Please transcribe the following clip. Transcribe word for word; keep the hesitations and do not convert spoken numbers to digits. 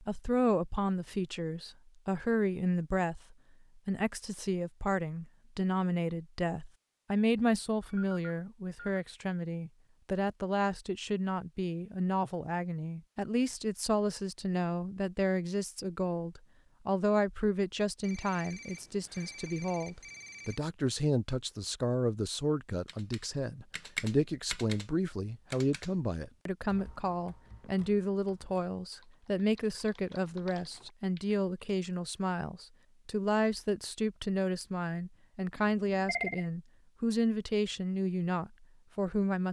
A throw upon the features, a hurry in the breath, an ecstasy of parting, denominated death. I made my soul familiar with her extremity, that at the last it should not be a novel agony. At least it solaces to know that there exists a gold, although I prove it just in time, its distance to behold. The doctor's hand touched the scar of the sword cut on Dick's head, and Dick explained briefly how he had come by it. To come at call, and do the little toils that make the circuit of the rest, and deal occasional smiles to lives that stoop to notice mine, and kindly ask it in, whose invitation knew you not, for whom I must